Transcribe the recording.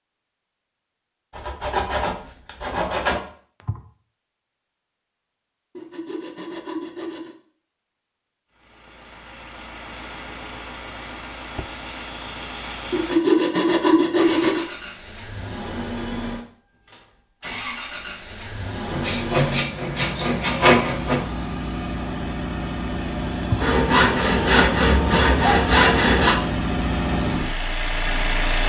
(no speech)